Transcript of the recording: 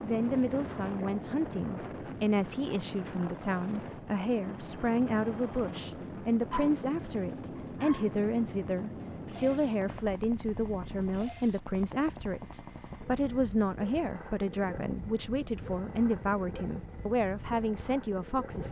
Then the middle son went hunting, and as he issued from the town, a hare sprang out of a bush, and the prince after it, and hither and thither, till the hare fled into the watermill, and the prince after it. But it was not a hare, but a dragon, which waited for and devoured him. Aware of having sent you a fox's